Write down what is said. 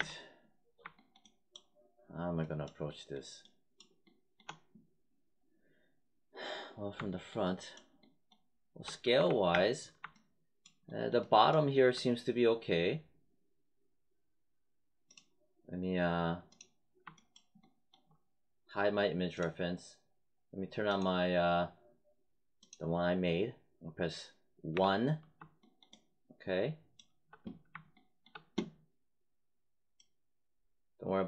How am I gonna approach this? Well, from the front, well, scale wise, the bottom here seems to be okay. Let me hide my image reference. Let me turn on my the one I made. I'll press 1. Okay. Don't worry